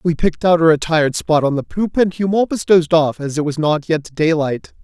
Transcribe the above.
We picked out a retired spot on the poop, and Eumolpus dozed off as it was not yet daylight.